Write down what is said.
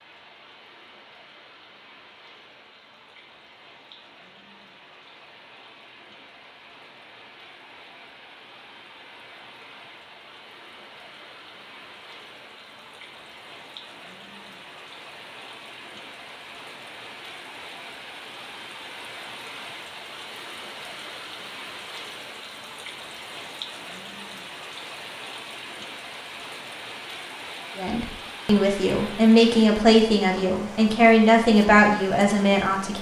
With you, and making a plaything of you, and caring nothing about you as a man ought to care.